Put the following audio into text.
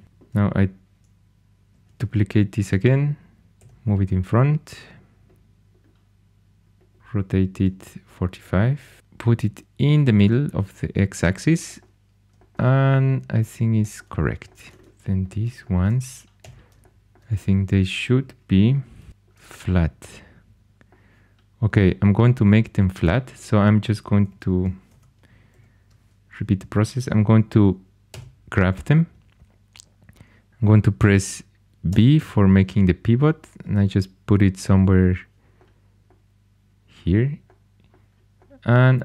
Now I duplicate this again, move it in front, rotate it 45, put it in the middle of the x-axis, and I think it's correct. Then these ones, I think they should be flat. Okay, I'm going to make them flat, so I'm just going to repeat the process. I'm going to grab them. I'm going to press B for making the pivot, and I just put it somewhere here. And